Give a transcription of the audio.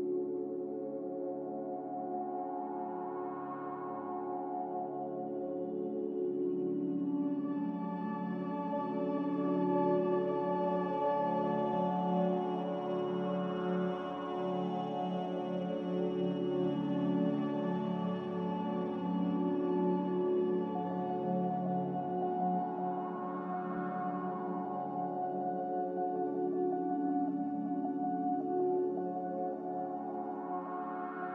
(no speech)